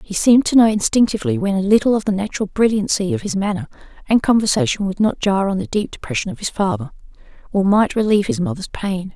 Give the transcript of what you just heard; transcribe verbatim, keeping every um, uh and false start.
He seemed to know instinctively when a little of the natural brilliancy of his manner and conversation would not jar on the deep depression of his father, or might relieve his mother's pain.